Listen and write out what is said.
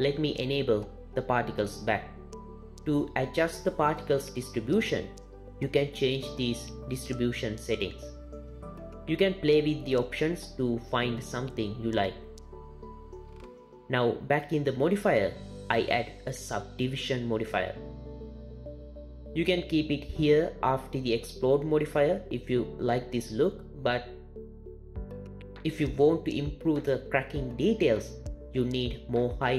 Let me enable the particles back. To adjust the particles distribution, you can change these distribution settings. You can play with the options to find something you like. Now back in the modifier, I add a subdivision modifier. You can keep it here after the explode modifier if you like this look, but if you want to improve the cracking details, you need more high